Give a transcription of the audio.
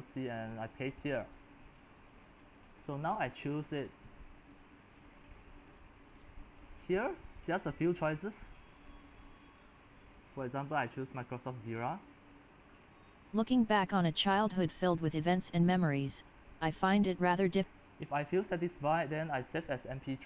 See, and I paste here. So now I choose it. Here, just a few choices. For example, I choose Microsoft Jira. Looking back on a childhood filled with events and memories, I find it rather difficult. If I feel satisfied, then I save as MP3.